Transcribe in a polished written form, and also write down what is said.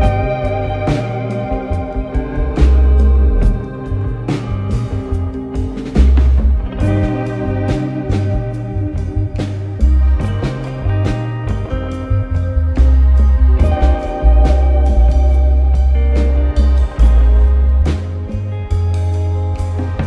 (no speech)